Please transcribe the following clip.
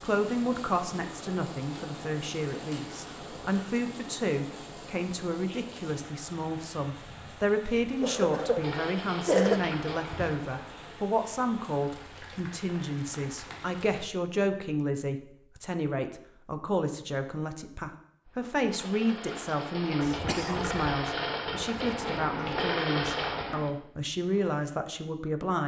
Clothing would cost next to nothing for the first year at least, and food for 2 came to a ridiculously small sum. There appeared in short to be a very handsome remainder left over for what Sam called contingencies. "I guess you're joking, Lizzie. At any rate, I'll call it a joke and let it pass." Her face wreathed itself in new and forgiving smiles as she flitted about the little rooms, or as she realised that she would be obliged